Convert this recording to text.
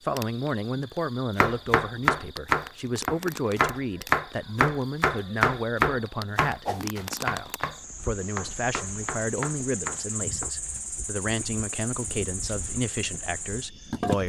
Following morning, when the poor milliner looked over her newspaper, she was overjoyed to read that no woman could now wear a bird upon her hat and be in style, for the newest fashion required only ribbons and laces. To the ranting, mechanical cadence of inefficient actors, lawyers,